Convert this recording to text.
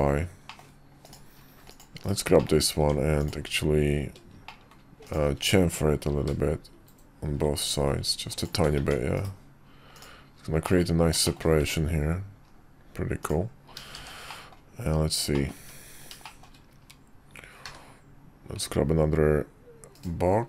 Let's grab this one and actually chamfer it a little bit on both sides, just a tiny bit, yeah. It's gonna create a nice separation here, pretty cool. And let's see. Let's grab another box.